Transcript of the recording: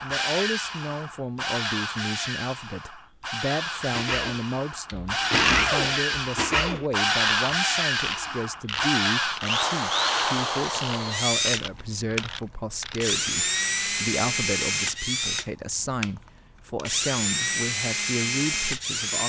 The oldest known form of the Phoenician alphabet, that found on the Markstone, founded in the same way that one sign to express the D and T, unfortunately, however, preserved for posterity. The alphabet of this people had a sign. For a sound, we have here rude pictures of